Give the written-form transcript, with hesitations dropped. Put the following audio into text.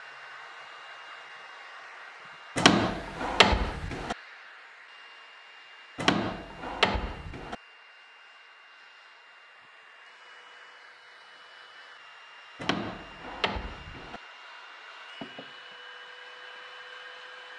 (no speech)